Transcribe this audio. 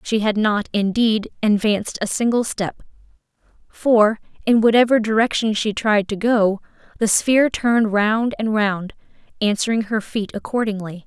she had not, indeed, advanced a single step. For, in whatever direction she tried to go, the sphere turned round and round, answering her feet accordingly.